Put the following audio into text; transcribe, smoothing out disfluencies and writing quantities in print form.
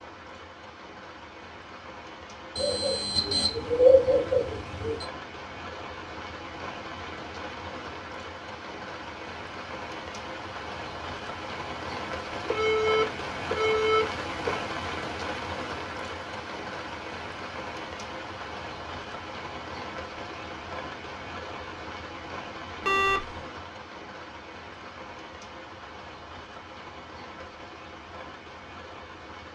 (no speech)